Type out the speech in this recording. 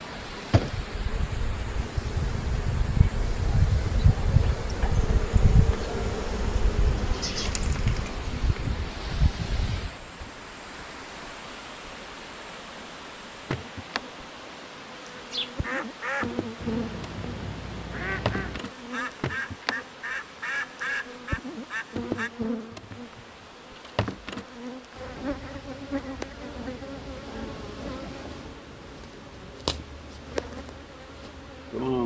Come on.